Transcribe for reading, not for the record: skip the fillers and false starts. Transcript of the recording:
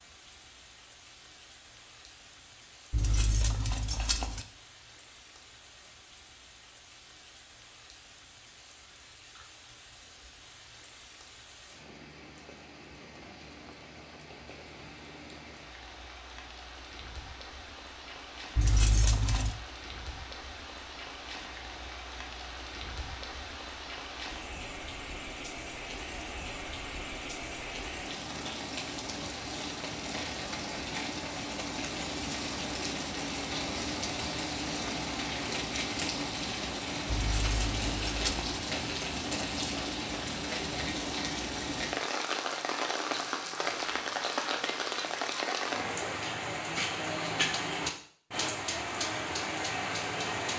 (no speech)